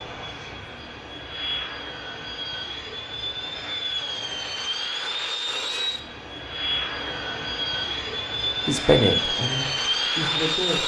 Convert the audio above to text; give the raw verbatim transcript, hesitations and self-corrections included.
Spinning.